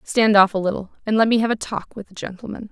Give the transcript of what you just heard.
Stand off a little, and let me have a talk with the gentleman."